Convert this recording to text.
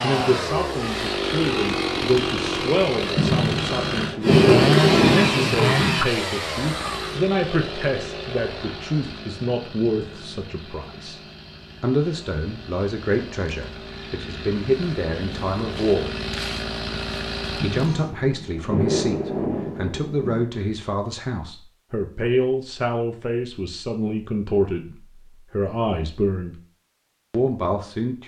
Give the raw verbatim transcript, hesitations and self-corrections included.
And then the suffering is clearly going to swell the sum of suffering to the necessary to pay the truth, then I protest that the truth is not worth such a price. Under the stone lies a great treasure, which has been hidden there in time of war. He jumped up hastily from his seat, and took the road to his father's house. Her pale, sallow face was suddenly contorted. Her eyes burned. Warm bath soon